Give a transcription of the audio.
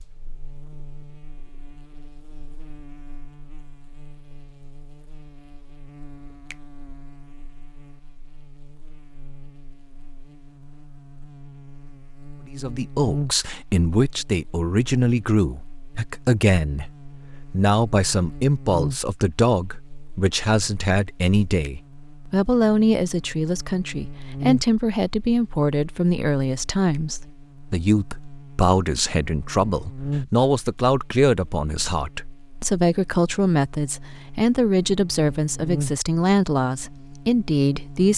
Of the oaks in which they originally grew back again, now by some impulse of the dog which hasn't had any day. Babylonia is a treeless country, and timber had to be imported from the earliest times. The youth bowed his head in trouble, nor was the cloud cleared upon his heart. Of agricultural methods and the rigid observance of existing land laws. Indeed, these